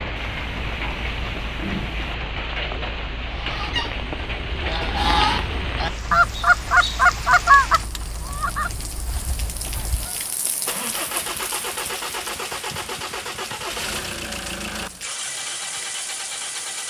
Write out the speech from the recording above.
(no speech)